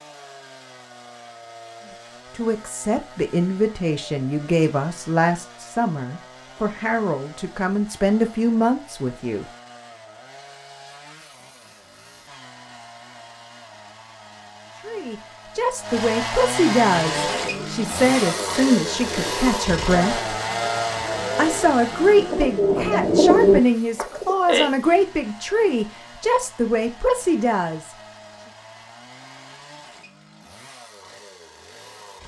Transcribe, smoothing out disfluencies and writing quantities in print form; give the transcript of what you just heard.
To accept the invitation you gave us last summer for Harold to come and spend a few months with you. Tree, just the way Pussy does, she said as soon as she could catch her breath. I saw a great big cat sharpening his claws on a great big tree, just the way Pussy does.